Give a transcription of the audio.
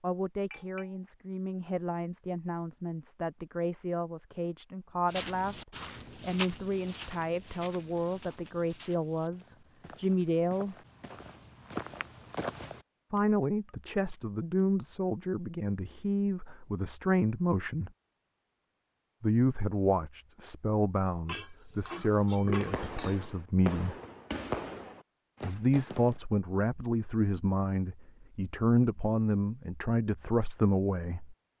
Or would they carry in screaming headlines the announcements that the gray seal was caged and caught at last, and in 3-inch type tell the world that the gray seal was Jimmie Dale? Finally, the chest of the doomed soldier began to heave with a strained motion. The youth had watched, spellbound, this ceremony at the place of meeting. As these thoughts went rapidly through his mind, he turned upon them and tried to thrust them away.